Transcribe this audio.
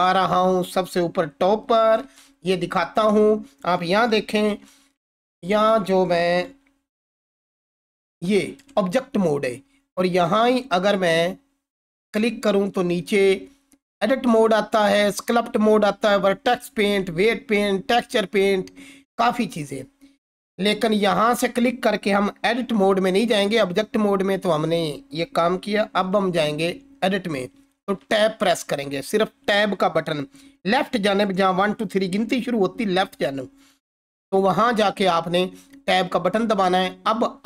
आ रहा हूँ सबसे ऊपर टॉप पर, ये दिखाता हूँ। आप यहाँ देखें, यहाँ जो मैं ये ऑब्जेक्ट मोड है और यहाँ ही अगर मैं क्लिक करूँ तो नीचे एडिट मोड आता है, स्कल्प्ट मोड आता है, vertex paint, wait paint, texture paint, काफ़ी चीज़ें। लेकिन यहाँ से क्लिक करके हम एडिट मोड में नहीं जाएंगे, ऑब्जेक्ट मोड में तो हमने ये काम किया। अब हम जाएंगे एडिट में, तो टैब प्रेस करेंगे, सिर्फ टैब का बटन लेफ्ट जानिब, जहाँ 1 2 3 गिनती शुरू होती लेफ्ट जानिब, तो वहाँ जाके आपने टैब का बटन दबाना है। अब